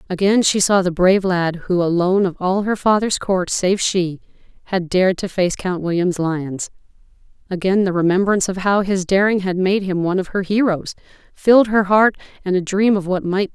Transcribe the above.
Again she saw the brave lad who, alone of all her father's court save she, had dared to face Count William's lions. Again the remembrance of how his daring had made him one of her heroes filled her heart, and a dream of what might